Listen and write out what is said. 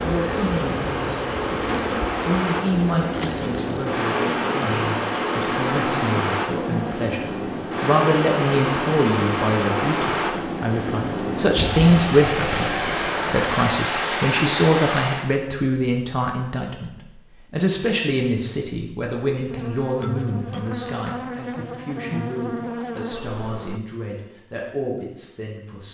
In my castles regularly playing at caressing you with open pleasure. Rather let me implore you by your beauty, I replied. Such things will happen, said Chrysis, when she saw that I had read through the entire indictment, and especially in this city, where the women can lower the moon from the sky, and Confucian rule the stars in dread their orbits then forsake.